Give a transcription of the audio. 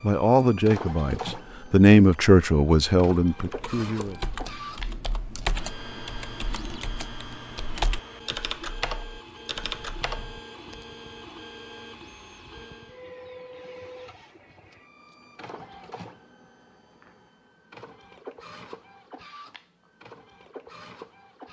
By all the Jacobites, the name of Churchill was held in peculiar